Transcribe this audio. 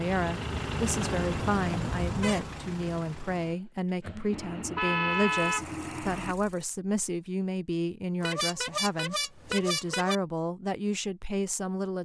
era. This is very fine, I admit, to kneel and pray and make a pretense of being religious, but however submissive you may be in your address to heaven, it is desirable that you should pay some little